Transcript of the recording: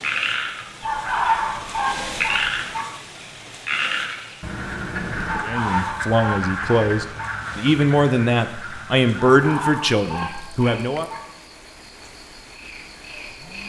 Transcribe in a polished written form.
Flung as he closed. But even more than that, I am burdened for children who have no